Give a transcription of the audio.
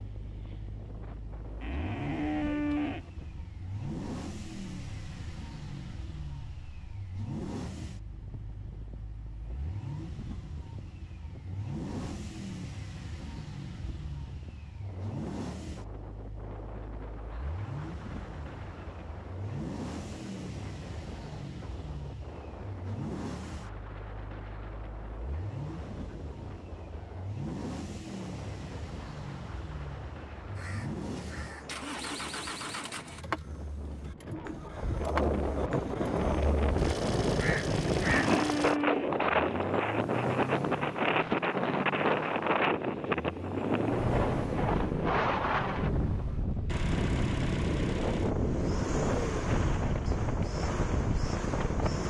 (no speech)